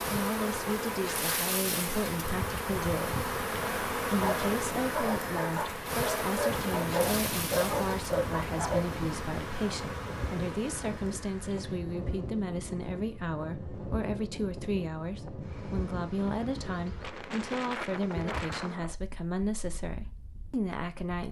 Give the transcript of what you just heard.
Now let's introduce a highly important practical drill. In the case of blood flow, first ascertain whether and how far sulfur has been abused by the patient. Under these circumstances, we repeat the medicine every hour, or every 2 or 3 hours, 1 globule at a time, until all further medication has become unnecessary. The aconite